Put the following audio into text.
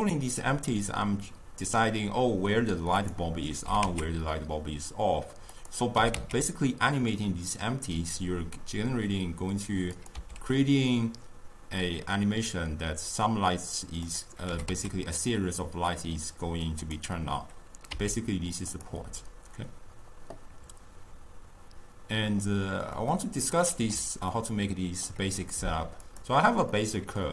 pulling these empties, I'm deciding where the light bulb is on, where the light bulb is off. So by basically animating these empties, you're going to creating a animation that some lights is basically a series of lights is going to be turned on. Basically, this is the point. Okay. And I want to discuss this how to make this basic setup. So I have a basic code.